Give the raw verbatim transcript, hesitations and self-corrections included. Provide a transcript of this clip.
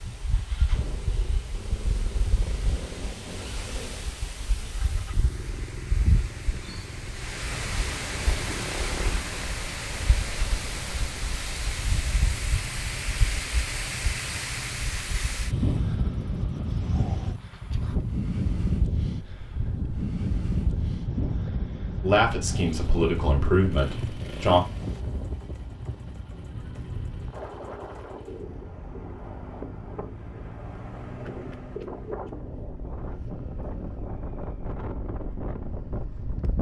Laugh at schemes of political improvement. John?